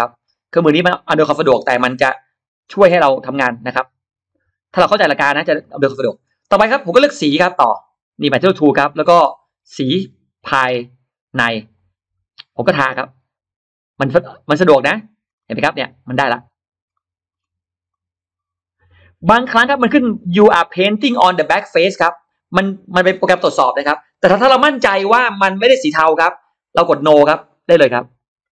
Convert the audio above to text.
เครื่องมือนี้มันอำนวยความสะดวกแต่มันจะช่วยให้เราทำงานนะครับถ้าเราเข้าใจหลักการนะจะอำนวยความสะดวกต่อไปครับผมก็เลือกสีครับต่อนี่ Material Tool ครับแล้วก็สีภายในผมก็ทาครับมันสะดวกนะเห็นไหมครับเนี่ยมันได้ละบางครั้งครับมันขึ้น you are painting on the back face ครับมันเป็นโปรแกรมตรวจสอบนะครับแต่ถ้าเรามั่นใจว่ามันไม่ได้สีเทาครับเรากด no ครับได้เลยครับ